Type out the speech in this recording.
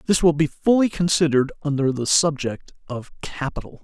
This will be fully considered under the subject of capital.